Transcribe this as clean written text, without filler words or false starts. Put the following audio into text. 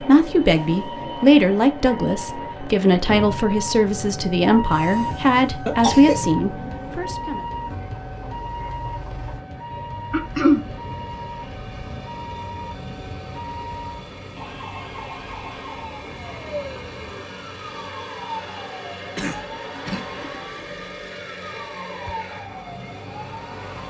Matthew Begbie, later, like Douglas, given a title for his services to the Empire, had, as we have seen, first come.